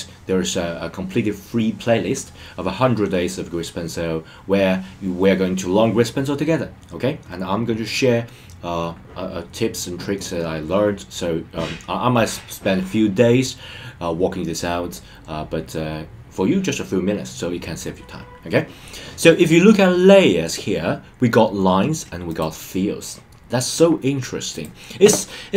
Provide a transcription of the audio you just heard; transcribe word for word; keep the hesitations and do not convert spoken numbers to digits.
there's a, a completely free playlist of one hundred days of Grispenso where you, we're going to learn Grispenso together, okay? And I'm going to share uh, uh, tips and tricks that I learned. So um, I, I might spend a few days uh, working this out, uh, but uh, for you, just a few minutes, so it can save you time, okay? So if you look at layers here, we got lines and we got fields. That's so interesting. It's